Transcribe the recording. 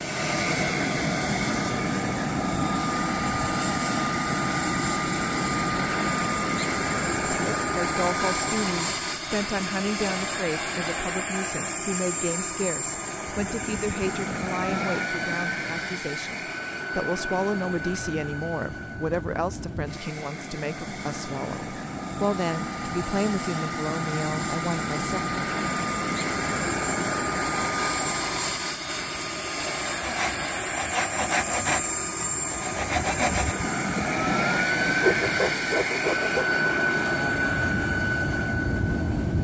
Rodolfo Spini, bent on hunting down the Fraith as a public nuisance who made game scarce, went to feed their hatred and lie in wait for grounds of accusation. But we'll swallow no Medici any more, whatever else the French king wants to make us swallow. Well then, to be plain with you, Niccolò mio, I want it myself.